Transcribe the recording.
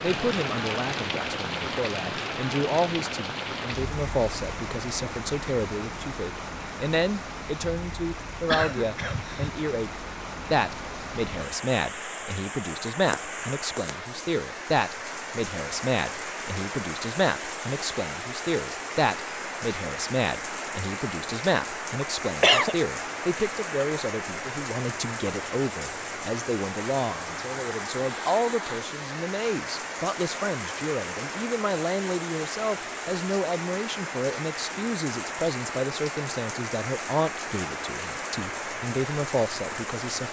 They put him under laughing gas one day, poor lad, and drew all his teeth, and gave him a false set, because he suffered so terribly with toothache, and then it turned to neuralgia and earache. That made Harris mad, and he produced his map, and explained his theory. That made Harris mad, and he produced his map, and explained his theory. That made Harris mad, and he produced his map, and explained his theory. They picked up various other people who wanted to get it over as they went along, until they had absorbed all the persons in the maze. Thoughtless friends jeer at it, and even my landlady herself has no admiration for it, and excuses its presence by the circumstances that her aunt gave it to him, teeth, and gave him a false set because he suffered